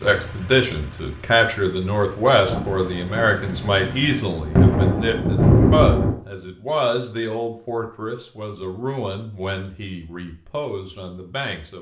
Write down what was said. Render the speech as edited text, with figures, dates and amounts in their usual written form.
expedition to capture the Northwest, for the Americans might easily have been nipped in the bud. As it was, the old fortress was a ruin when he reposed on the banks of